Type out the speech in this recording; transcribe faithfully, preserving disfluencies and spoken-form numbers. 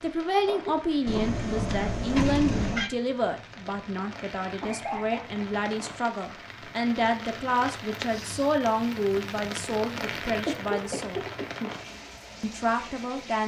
The prevailing opinion was that England would be delivered, but not without a desperate and bloody struggle, and that the class which had so long ruled by the sword would perish by the sword. Intractable